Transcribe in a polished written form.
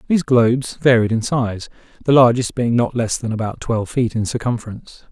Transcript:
These globes varied in size, the largest being not less than about 12 feet in circumference.